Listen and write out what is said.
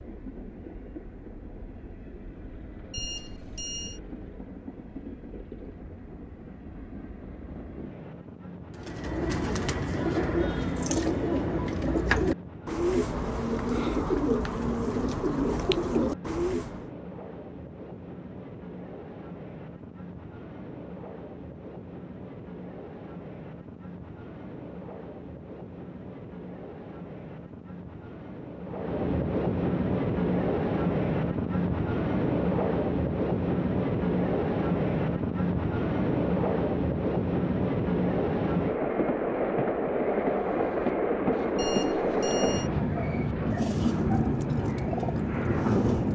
(no speech)